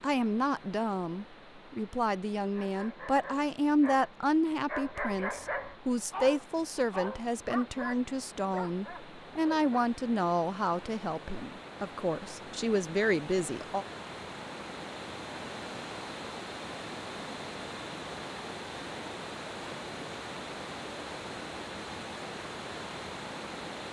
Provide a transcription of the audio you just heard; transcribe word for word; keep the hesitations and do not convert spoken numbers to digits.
"I am not dumb," replied the young man, "but I am that unhappy prince whose faithful servant has been turned to stone, and I want to know how to help him." Of course, she was very busy.